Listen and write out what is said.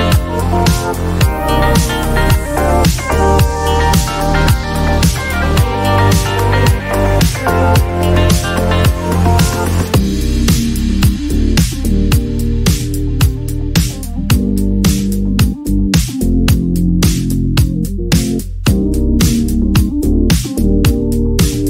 (no speech)